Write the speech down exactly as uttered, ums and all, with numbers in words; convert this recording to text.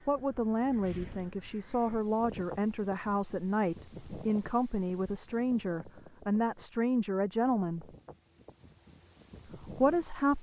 What would the landlady think if she saw her lodger enter the house at night in company with a stranger, and that stranger a gentleman? What has happened